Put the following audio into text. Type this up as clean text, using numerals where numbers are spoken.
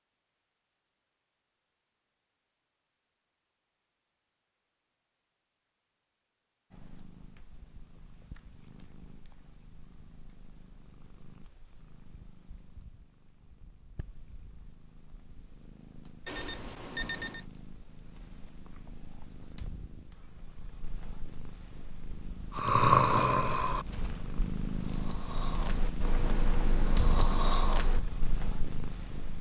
(no speech)